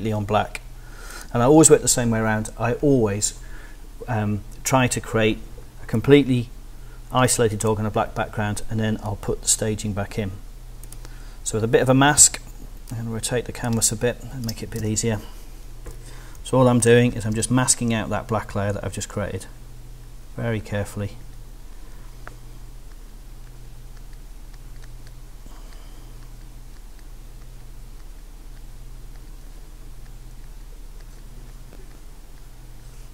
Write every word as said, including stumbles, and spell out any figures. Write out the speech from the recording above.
Leon Black. And I always work the same way around. I always um, try to create a completely isolated dog on a black background, and then I'll put the staging back in. So with a bit of a mask, I'm going to rotate the canvas a bit and make it a bit easier. So all I'm doing is I'm just masking out that black layer that I've just created very carefully.